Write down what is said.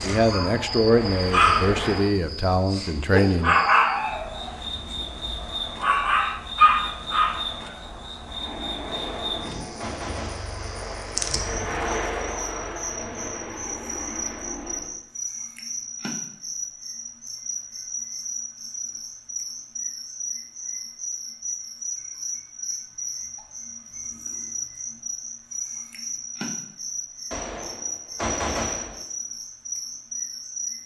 We have an extraordinary diversity of talent and training.